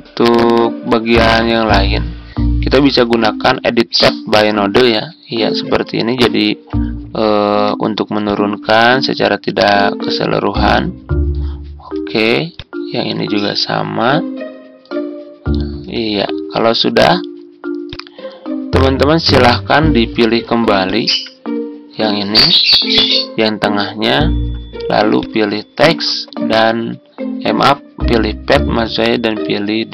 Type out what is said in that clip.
Untuk bagian yang lain kita bisa gunakan edit path by node ya. Seperti ini. Jadi untuk menurunkan secara tidak keseluruhan. Oke, yang ini juga sama. Kalau sudah, teman-teman silahkan dipilih kembali yang ini, yang tengahnya, lalu pilih teks dan pilih path maksud saya, dan pilih